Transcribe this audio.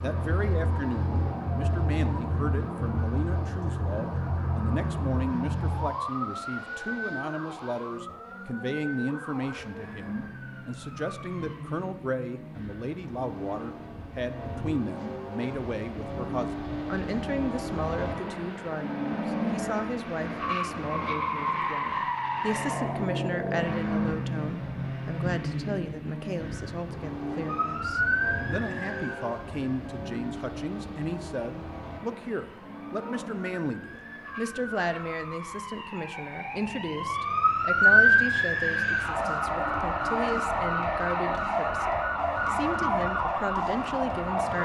That very afternoon, Mr. Manley heard it from Helena Truslove, and the next morning Mr. Flexen received 2 anonymous letters conveying the information to him and suggesting that Colonel Grey and the Lady Loudwater had, between them, made away with her husband. On entering the smaller of the 2 drawing rooms, he saw his wife in a small group near the piano. The assistant commissioner added in a low tone, "I'm glad to tell you that Michaelis is altogether clear of this." Then a happy thought came to James Hutchings, and he said, "Look here, let Mr. Manley do it." Mr. Vladimir and the assistant commissioner, introduced, acknowledged each other's existence with punctilious and guarded courtesy. It seemed to him a providentially given start